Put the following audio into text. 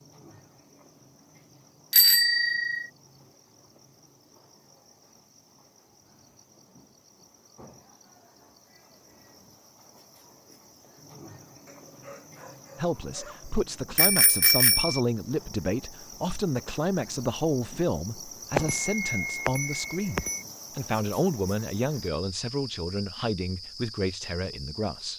Helpless puts the climax of some puzzling lip debate, often the climax of the whole film, as a sentence on the screen. And found an old woman, a young girl, and several children hiding with great terror in the grass.